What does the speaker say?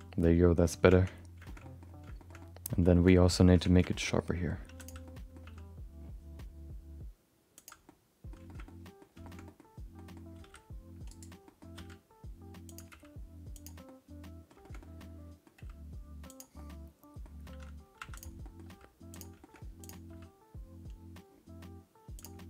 There you go, that's better. And then we also need to make it sharper here.